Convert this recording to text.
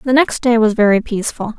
The next day was very peaceful.